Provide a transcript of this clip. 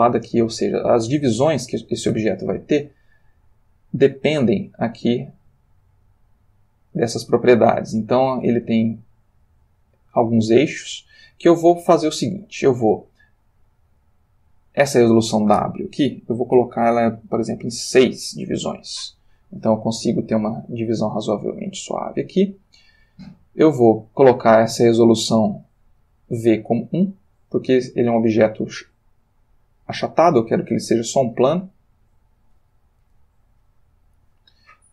aqui, ou seja, as divisões que esse objeto vai ter dependem aqui dessas propriedades. Então, ele tem alguns eixos que eu vou fazer o seguinte, essa resolução W aqui, eu vou colocar ela, por exemplo, em 6 divisões. Então, eu consigo ter uma divisão razoavelmente suave aqui. Eu vou colocar essa resolução V como 1, porque ele é um objeto achatado, eu quero que ele seja só um plano.